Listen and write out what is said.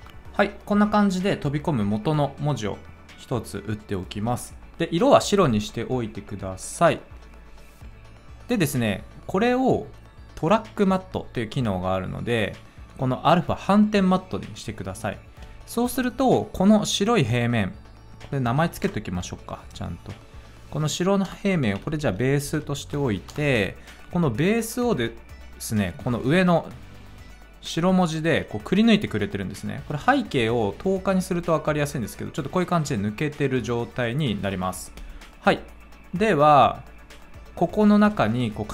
はい、こんな感じで飛び込む元の文字を1つ打っておきます。で、色は白にしておいてください。でですね、これをトラックマットという機能があるので、このアルファ反転マットにしてください。そうすると、この白い平面、これ名前つけておきましょうか、ちゃんと。この白の平面をこれじゃあベースとしておいて、このベースをですね、この上の白文字でこうくり抜いてくれてるんですね。これ背景を透過にすると分かりやすいんですけど、ちょっとこういう感じで抜けてる状態になります。はい。では、ここの中にこう